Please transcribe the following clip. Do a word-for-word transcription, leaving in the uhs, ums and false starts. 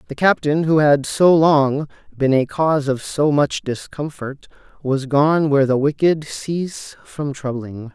The captain, who had so long been a cause of so much discomfort, was gone where the wicked cease from troubling.